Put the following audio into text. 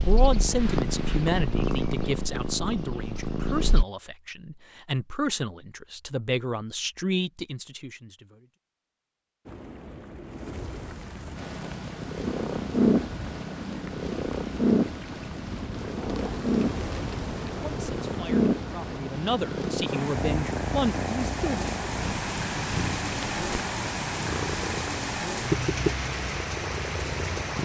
broad sentiments of humanity lead to gifts outside the range of personal affection and personal interest, to the beggar on the street, to institutions devoted to one sets fire to the property of another, seeking revenge or plunder, who is guilty.